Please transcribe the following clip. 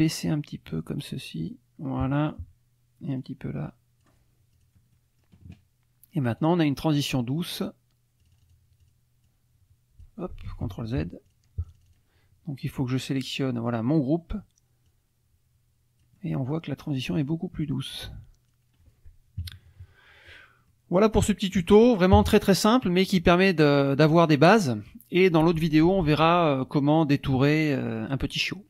baisser un petit peu comme ceci, voilà, et un petit peu là. Et maintenant on a une transition douce. Hop, CTRL Z. Donc il faut que je sélectionne, voilà, mon groupe. Et on voit que la transition est beaucoup plus douce. Voilà pour ce petit tuto, vraiment très très simple, mais qui permet d'avoir des bases. Et dans l'autre vidéo, on verra comment détourer un petit chiot.